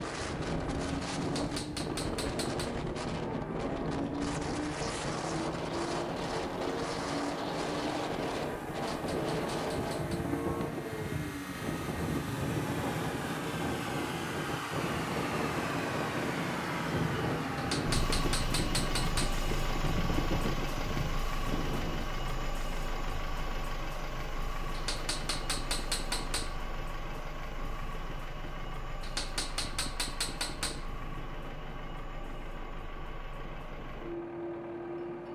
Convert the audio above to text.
(no speech)